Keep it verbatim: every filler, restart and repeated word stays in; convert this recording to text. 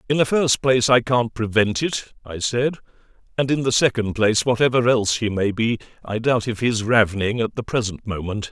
"In the first place, I can't prevent it," I said, "and in the second place, whatever else he may be, I doubt if he's ravening at the present moment."